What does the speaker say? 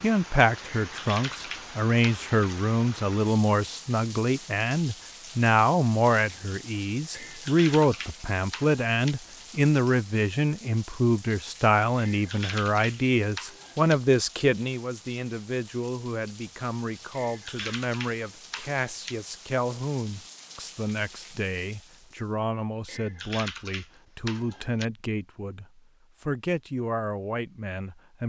She unpacked her trunks, arranged her rooms a little more snugly, and, now more at her ease, rewrote the pamphlet and, in the revision, improved her style and even her ideas. One of this kidney was the individual who had become recalled to the memory of Cassius Calhoun. The next day, Geronimo said bluntly to Lieutenant Gatewood, "Forget you are a white man and